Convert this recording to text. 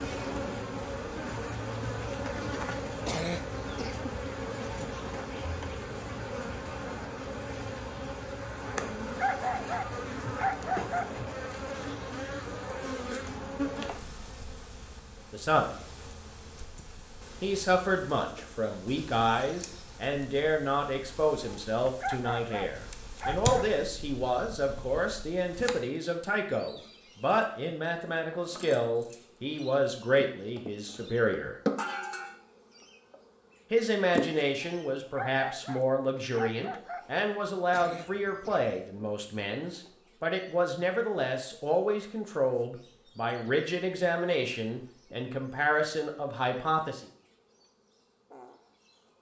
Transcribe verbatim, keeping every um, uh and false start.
The son. He suffered much from weak eyes, and dare not expose himself to night air. In all this he was, of course, the antipodes of Tycho, but in mathematical skill he was greatly his superior. His imagination was perhaps more luxuriant, and was allowed freer play than most men's, but it was nevertheless always controlled by rigid examination and comparison of hypotheses.